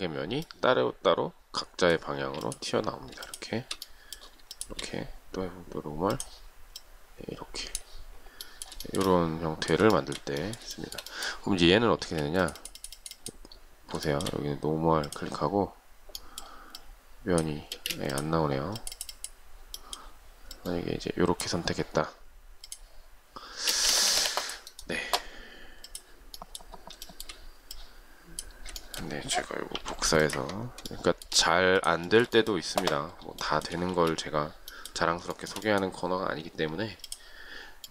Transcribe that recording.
해면이 따로 각자의 방향으로 튀어나옵니다. 이렇게 또 노르멀 이렇게 이런 형태를 만들 때 씁니다. 그럼 이제 얘는 어떻게 되느냐 보세요. 여기는 노멀 클릭하고 면이 안 나오네요. 만약에 이제 이렇게 선택했다. 네, 제가 이거 복사해서, 그러니까 잘 안 될 때도 있습니다. 뭐 다 되는 걸 제가 자랑스럽게 소개하는 코너가 아니기 때문에